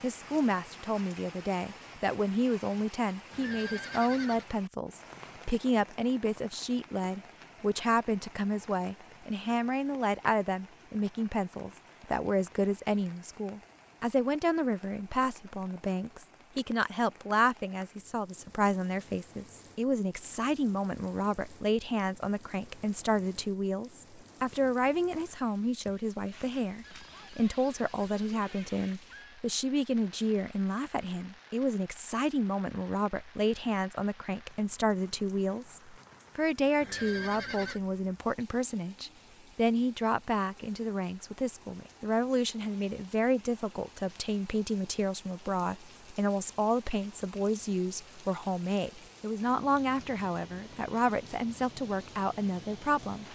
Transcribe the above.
His schoolmaster told me the other day that when he was only 10 he made his own lead pencils, picking up any bits of sheet lead which happened to come his way, and hammering the lead out of them and making pencils that were as good as any in the school. As I went down the river and passed people on the banks, he could not help laughing as he saw the surprise on their faces. It was an exciting moment when Robert laid hands on the crank and started the 2 wheels. After arriving at his home he showed his wife the hare, and told her all that had happened to him, but she began to jeer and laugh at him. It was an exciting moment when Robert laid hands on the crank and started the 2 wheels. For a day or 2 Rob Fulton was an important personage. Then he dropped back into the ranks with his schoolmates. The revolution had made it very difficult to obtain painting materials from abroad, and almost all the paints the boys used were homemade. It was not long after, however, that Robert set himself to work out another problem.